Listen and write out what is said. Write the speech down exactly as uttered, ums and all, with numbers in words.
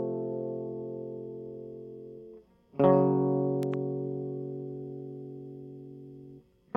(no speech)